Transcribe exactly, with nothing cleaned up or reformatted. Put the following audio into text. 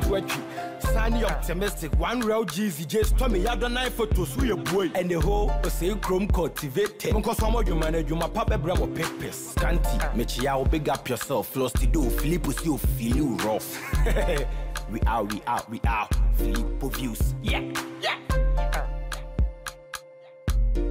to a tree. Sunny optimistic, one real G Z just told me you had a knife for to sue your boy. And the whole was say chrome cultivated. Because some of you manage you my papa bravo papers. Scanty, Mechia, big up yourself, floss to do, Philippus, you feel you rough. We are, we are, we are, Filippo views, yeah, yeah.